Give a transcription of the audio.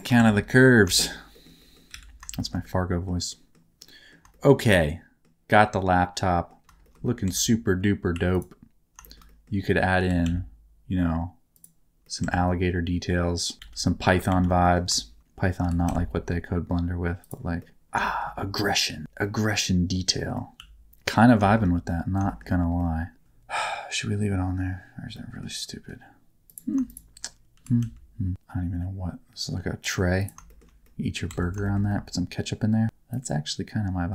Count of the curves. That's my Fargo voice. Okay, got the laptop looking super duper dope. You could add in, you know, some alligator details, some Python vibes. Python, not like what they code Blender with, but like aggression detail. Kind of vibing with that, not gonna lie. Should we leave it on there, or is that really stupid? I don't even know what. This is like a tray. You eat your burger on that, put some ketchup in there. That's actually kind of my vibe.